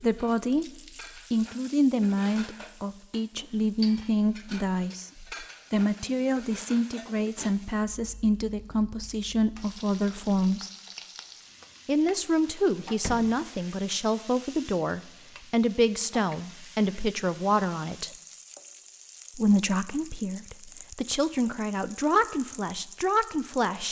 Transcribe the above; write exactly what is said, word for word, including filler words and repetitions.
The body, including the mind of each living thing, dies. The material disintegrates and passes into the composition of other forms. In this room, too, he saw nothing but a shelf over the door, and a big stone, and a pitcher of water on it. When the Draken appeared, the children cried out, "Drakenflesh! Drakenflesh!"